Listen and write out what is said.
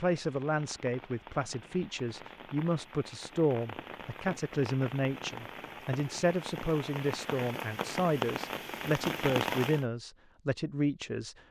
place of a landscape with placid features, you must put a storm, a cataclysm of nature, and instead of supposing this storm outside us, let it burst within us, let it reach us,